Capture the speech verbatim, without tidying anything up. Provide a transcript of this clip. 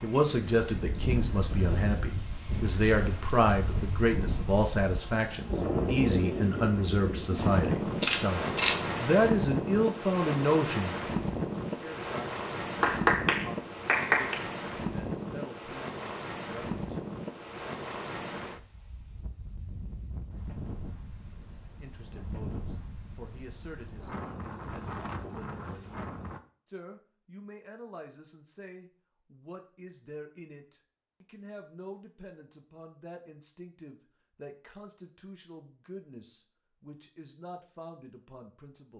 It was suggested that kings must be unhappy, because they are deprived of the greatest of all satisfactions, easy and unreserved society. Jonathan. That is an ill-founded notion. Interested motives, for he asserted his independence as a literary writer. Sir, you may analyze this and say, what is there in it? It can have no dependence upon that instinctive, that constitutional goodness which is not founded upon principle.